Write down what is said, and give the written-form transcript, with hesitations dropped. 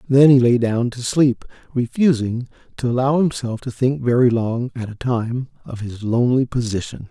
Then he lay down to sleep, refusing to allow himself to think very long at a time of his lonely position.